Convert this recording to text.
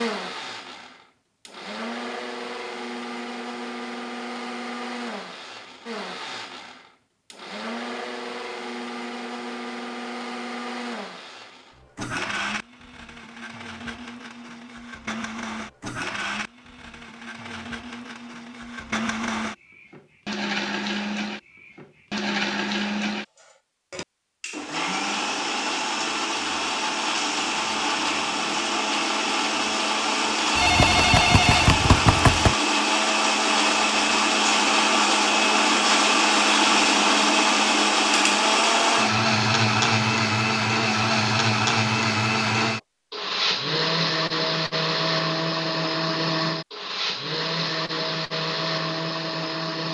(no speech)